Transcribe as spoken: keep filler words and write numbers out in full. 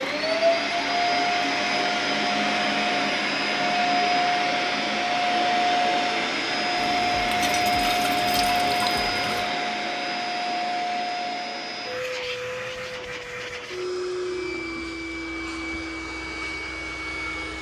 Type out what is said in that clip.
(no speech)